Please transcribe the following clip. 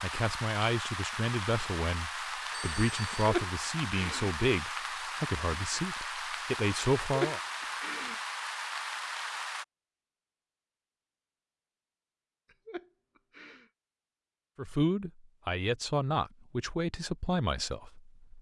I cast my eyes to the stranded vessel when, the breach and froth of the sea being so big, I could hardly see it. It lay so far off. For food, I yet saw not which way to supply myself.